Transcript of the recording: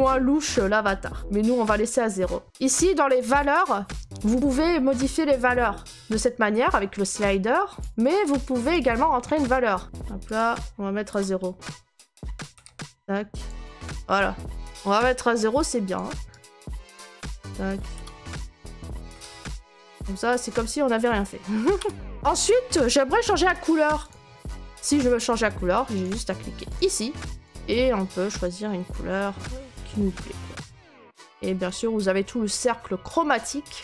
moins louche l'avatar. Mais nous, on va laisser à 0. Ici, dans les valeurs, vous pouvez modifier les valeurs de cette manière avec le slider, mais vous pouvez également rentrer une valeur. Hop là, on va mettre à 0. Tac. Voilà. On va mettre à 0, c'est bien. Tac. Comme ça, c'est comme si on n'avait rien fait. Ensuite, j'aimerais changer la couleur. Si je veux changer la couleur, j'ai juste à cliquer ici. Et on peut choisir une couleur qui nous plaît. Et bien sûr, vous avez tout le cercle chromatique